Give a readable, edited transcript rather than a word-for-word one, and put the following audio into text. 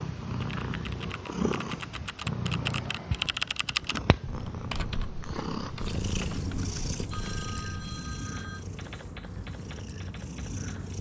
(no speech)